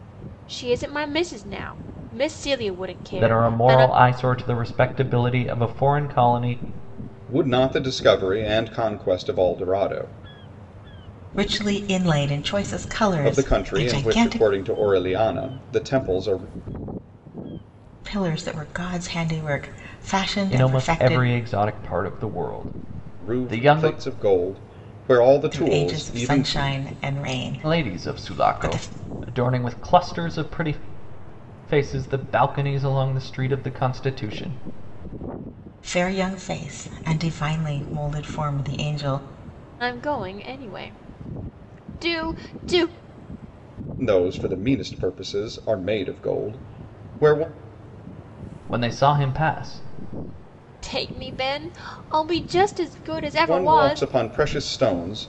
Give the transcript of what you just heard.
She isn't my missus now. Miss Celia wouldn't care. That are a moral eyesore to the respectability of a foreign colony. Would not the discovery and conquest of El Dorado, richly inlaid in choicest colors of the country in which, according to Aureliana, the temples are pillars that were God's handiwork, fashioned in almost every exotic part of the world, roofed plates of gold, where all the tools, ages of sunshine and rain, ladies of Sulaco, adorning with clusters of pretty faces the balconies along the street of the Constitution. Fair young face and divinely molded form of the angel. I'm going anyway. Do. Those, for the meanest purposes, are made of gold. When they saw him pass. Take me, Ben. I'll be just as good as ever was. One walks upon precious stones,